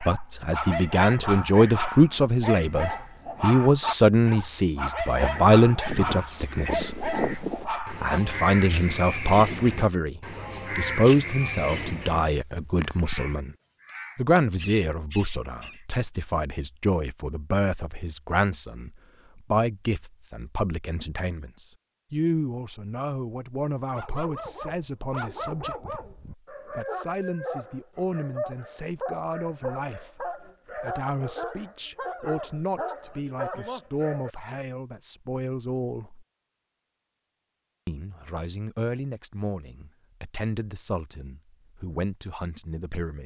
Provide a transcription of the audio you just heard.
But as he began to enjoy the fruits of his labor, he was suddenly seized by a violent fit of sickness, and finding himself past recovery, disposed himself to die a good Mussulman. The Grand Vizier of Bussorah testified his joy for the birth of his grandson by gifts and public entertainments. You also know what one of our poets says upon this subject, that silence is the ornament and safeguard of life, that our speech ought not to be like a storm of hail that spoils all. Rising early next morning, attended the Sultan, who went to hunt near the pyramid.